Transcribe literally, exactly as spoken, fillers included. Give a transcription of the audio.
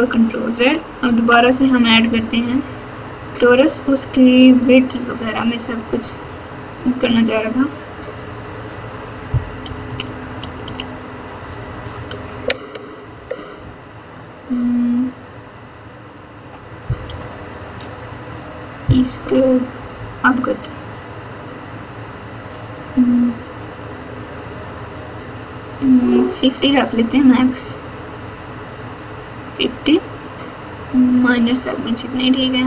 Control Z. अब दोबारा से हम ऐड करते हैं टोरस, उसकी विड्थ वगैरह में सब कुछ करना चाह रहा था। इसको अब करते हैं फिफ्टी रख लेते हैं मैक्स, फिफ्टी माइनस सेवन, इतना ही ठीक है।